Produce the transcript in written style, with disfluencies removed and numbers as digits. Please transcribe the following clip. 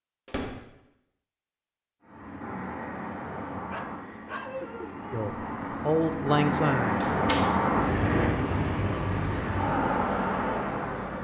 Your Auld Lang Syne.